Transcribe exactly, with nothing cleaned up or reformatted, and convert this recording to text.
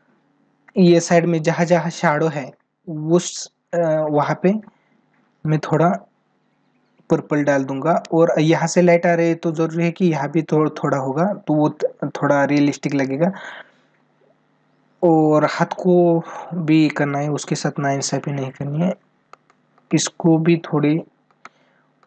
ये साइड में जहाँ जहाँ शैडो है उस वहाँ पे मैं थोड़ा पर्पल डाल दूंगा। और यहाँ से लाइट आ रही है तो जरूरी है कि यहाँ भी थोड़ा थोड़ा होगा, तो वो थोड़ा रियलिस्टिक लगेगा। और हाथ को भी करना है, उसके साथ नाइंसाफी नहीं करनी है। इसको भी थोड़ी